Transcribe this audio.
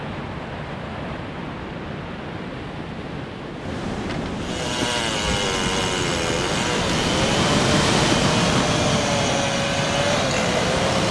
(no speech)